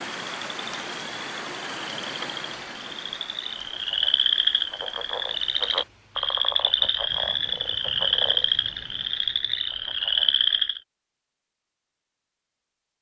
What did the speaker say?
(no speech)